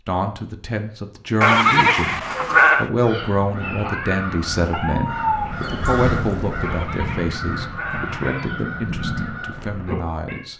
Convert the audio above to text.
down to the tents of the German Legion, a well-grown and rather dandy set of men, with a poetical look about their faces, which rendered them interesting to feminine eyes.